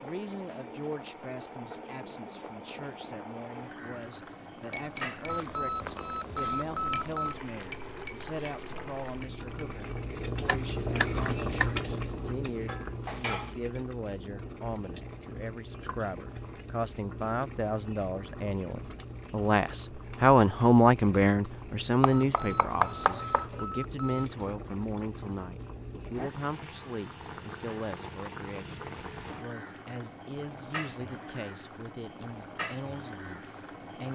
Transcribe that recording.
The reason of George Bascom's absence from church that morning was that after an early breakfast he had mounted Helen's mare and set out to call on Mr. Hooker before he should have gone to church. For 10 years he has given the Ledger Almanac to every subscriber, costing $5,000 annually. Alas, how unhomelike and barren are some of the newspaper offices where gifted men toil from morning till night, with little time for sleep and still less for recreation. It was, as is usually the case with it in the annals of the